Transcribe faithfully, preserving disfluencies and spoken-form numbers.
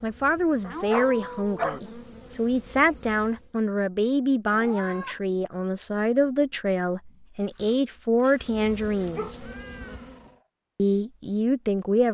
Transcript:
My father was very hungry, so he sat down under a baby banyan tree on the side of the trail and ate four tangerines. You'd think we have